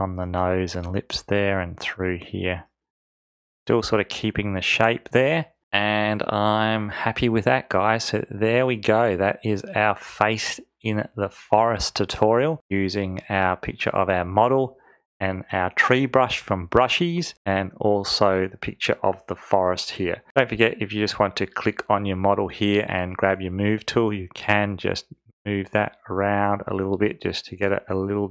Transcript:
on the nose and lips there and through here. Still sort of keeping the shape there, and I'm happy with that, guys. So there we go. That is our face in the forest tutorial using our picture of our model and our tree brush from Brushies, and also the picture of the forest here. Don't forget, if you just want to click on your model here and grab your move tool, you can just move that around a little bit just to get it a little